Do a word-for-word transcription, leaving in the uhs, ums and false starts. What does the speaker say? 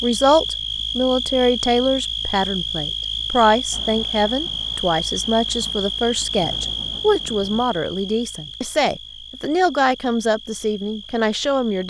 Result, military tailor's pattern plate. Price, thank heaven, twice as much as for the first sketch, which was moderately decent. I say, if the nail guy comes up this evening, can I show him your